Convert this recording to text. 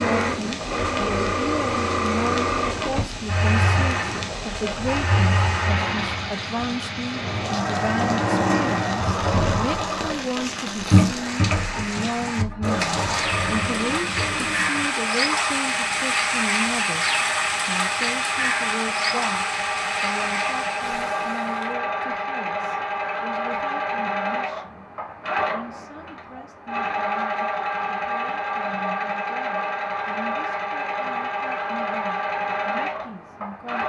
The greatness of his advancement in divine experience makes him want to be seen and known of men, and to wish to see the awakening to trust in another, meditation towards God, by adapting my will to his, was without intermission. When some pressed me down to prepare for my God, and this part I felt me back, my peace and comfort.